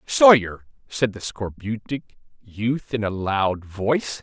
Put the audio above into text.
"Sawyer," said the scorbutic youth in a loud voice,